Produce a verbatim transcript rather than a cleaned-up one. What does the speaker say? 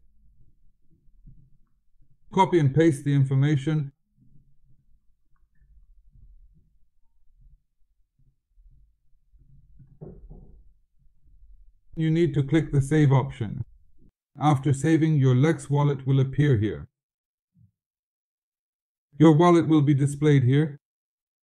Copy and paste the information. You need to click the Save option. After saving, your Lex wallet will appear here. Your wallet will be displayed here.